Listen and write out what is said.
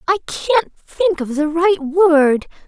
I can't think of the right word.